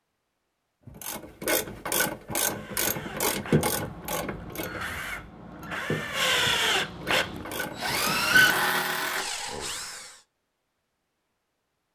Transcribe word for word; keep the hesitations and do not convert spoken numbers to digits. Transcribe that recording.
(no speech)